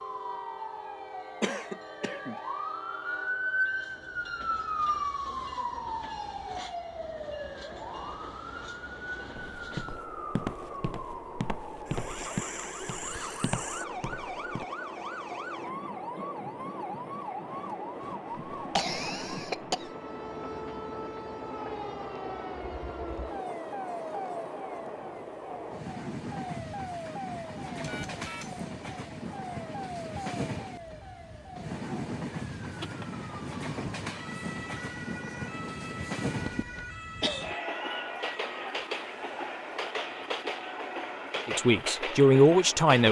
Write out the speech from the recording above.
Weeks, during all which time there